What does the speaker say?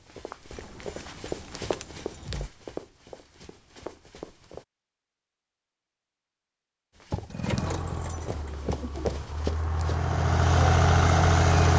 (no speech)